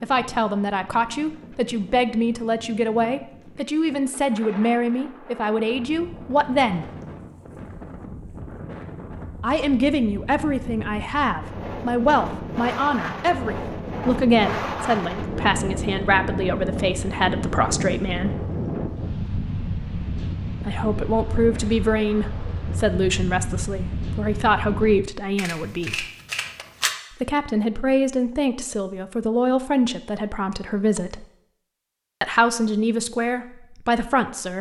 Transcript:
If I tell them that I caught you, that you begged me to let you get away, that you even said you would marry me if I would aid you, what then? I am giving you everything I have. My wealth, my honor, everything. Look again, said Link, passing his hand rapidly over the face and head of the prostrate man. I hope it won't prove to be vain, said Lucian restlessly, for he thought how grieved Diana would be. The captain had praised and thanked Sylvia for the loyal friendship that had prompted her visit. That house in Geneva Square? By the front, sir.